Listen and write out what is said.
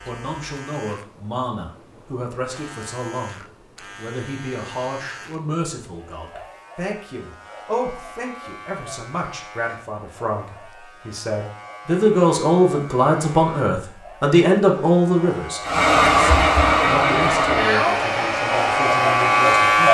For none shall know of Mana, who hath rested for so long, whether he be a harsh or merciful god. Thank you. Oh, thank you ever so much, Grandfather Frog, he said. Thither goes all that glides upon earth, and the end of all the rivers.